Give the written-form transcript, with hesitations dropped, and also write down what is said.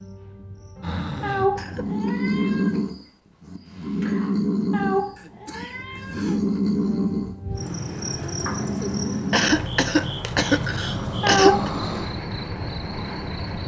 (no speech)